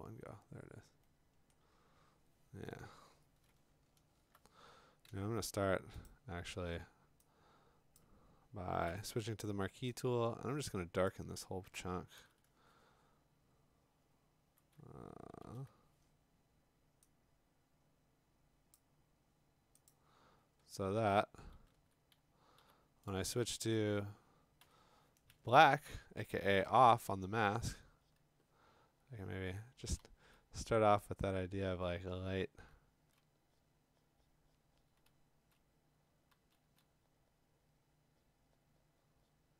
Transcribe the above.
one go? There it is. Yeah. You know, I'm going to start actually by switching to the marquee tool, and I'm just going to darken this whole chunk. So that when I switch to black, aka off on the mask, I can maybe just start off with that idea of like a light